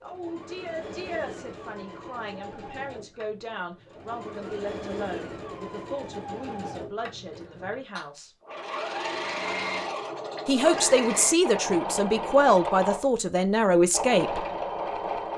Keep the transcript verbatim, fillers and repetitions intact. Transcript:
"Oh dear, dear," said Fanny, crying and preparing to go down, rather than be left alone, with the thought of wounds and bloodshed in the very house. He hoped they would see the troops and be quelled by the thought of their narrow escape.